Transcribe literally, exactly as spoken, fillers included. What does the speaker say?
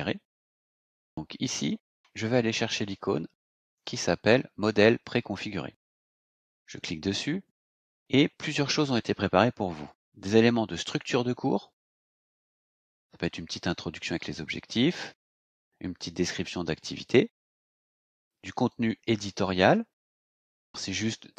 Donc ici, je vais aller chercher l'icône qui s'appelle modèle préconfiguré. Je clique dessus et plusieurs choses ont été préparées pour vous. Des éléments de structure de cours, ça peut être une petite introduction avec les objectifs, une petite description d'activité, du contenu éditorial, c'est juste